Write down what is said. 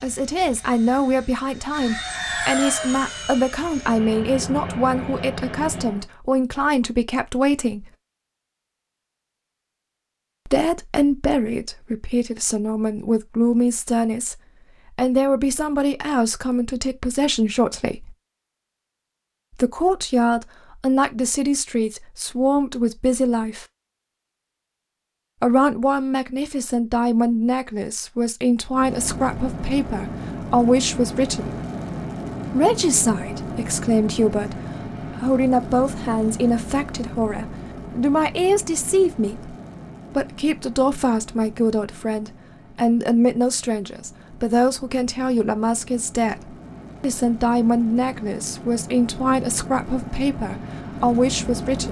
As it is, I know we're behind time, and the Count, I mean, is not one who is accustomed or inclined to be kept waiting. Dead and buried, repeated Sir Norman with gloomy sternness, and there will be somebody else coming to take possession shortly. The courtyard, unlike the city streets, swarmed with busy life. Around one magnificent diamond necklace was entwined a scrap of paper on which was written, "Regicide!" exclaimed Hubert, holding up both hands in affected horror. "Do my ears deceive me? But keep the door fast, my good old friend, and admit no strangers but those who can tell you La Masque is dead." This diamond necklace was entwined a scrap of paper on which was written,